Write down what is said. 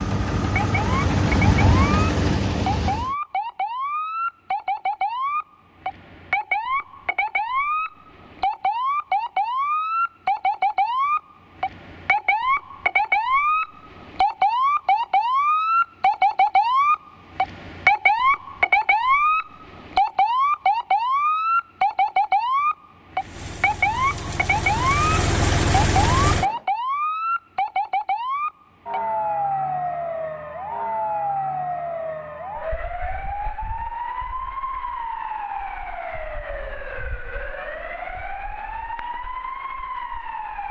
(no speech)